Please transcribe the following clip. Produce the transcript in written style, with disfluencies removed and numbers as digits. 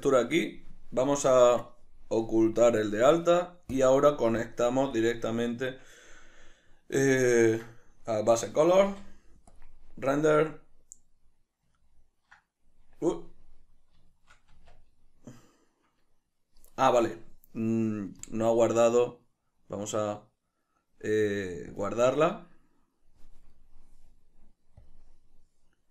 Aquí vamos a ocultar el de alta y ahora conectamos directamente a base color, render, vale, no ha guardado, vamos a guardarla.